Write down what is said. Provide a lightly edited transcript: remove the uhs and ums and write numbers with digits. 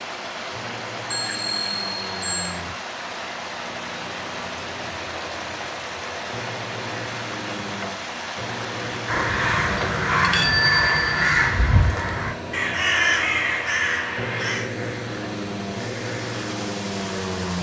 (no speech)